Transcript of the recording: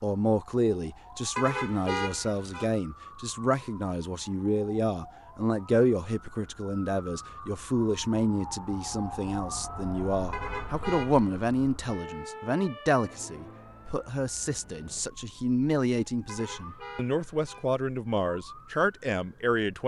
or more clearly, just recognise yourselves again. Just recognise what you really are, and let go your hypocritical endeavours, your foolish mania to be something else than you are. How could a woman of any intelligence, of any delicacy, put her sister in such a humiliating position? The northwest quadrant of Mars, Chart M, area 20.